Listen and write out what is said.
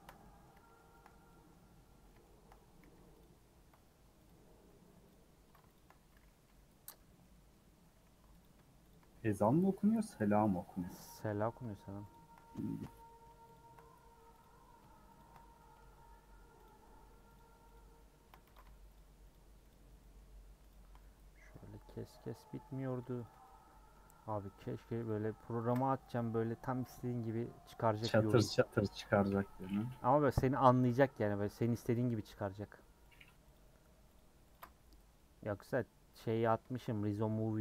Ezan mı okunuyor, selam mı okunuyor? Selam okunuyor, selam. Şöyle kes bitmiyordu. Abi keşke böyle programı atacağım, böyle tam istediğin gibi çıkaracak. Çatır çıkaracak değil mi? Ama böyle seni anlayacak yani, böyle senin istediğin gibi çıkaracak. Yoksa şeyi atmışım, Rizzo Movie.